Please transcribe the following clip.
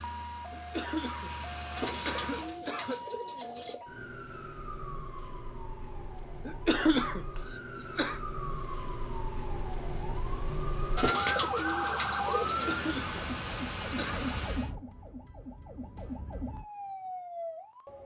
(no speech)